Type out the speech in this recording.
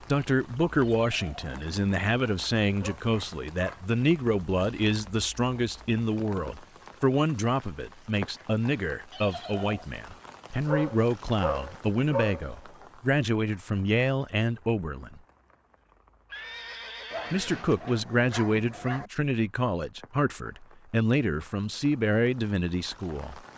Dr. Booker Washington is in the habit of saying jocosely that the Negro blood is the strongest in the world, for one drop of it makes a nigger of a white man. Henry Rowe Cloud, a Winnebago, graduated from Yale and Oberlin. Mr. Cook was graduated from Trinity College, Hartford, and later from Seabury Divinity School.